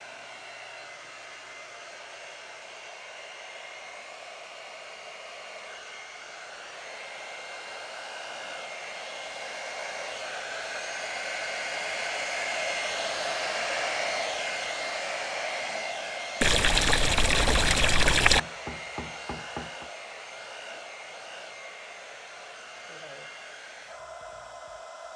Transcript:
(no speech)